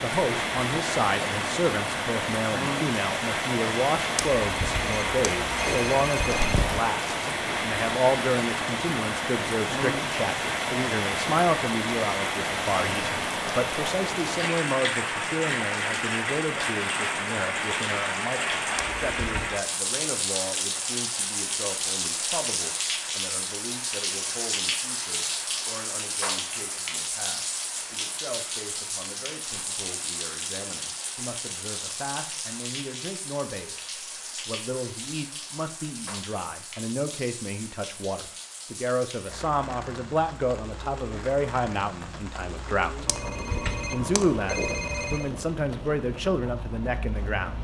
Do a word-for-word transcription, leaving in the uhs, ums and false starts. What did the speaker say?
The host, on his side, and his servants, both male and female, must neither wash clothes nor bathe, so long as the feast lasts, and they have all during its continuance to observe strict chastity. The reader may smile at the meteorologist of Far East, but precisely similar modes of procuring rain have been reverted to in Christian Europe within our own lifetime. The second is that the reign of law would seem to be itself only probable, and that our belief that it will hold in the future, or in unexamined cases in the past, is itself based upon the very principles we are examining. He must observe a fast, and may neither drink nor bathe. What little he eats must be eaten dry, and in no case may he touch water. The Garos of Assam offers a black goat on the top of a very high mountain in time of drought. In Zululand, women sometimes bury their children up to the neck in the ground.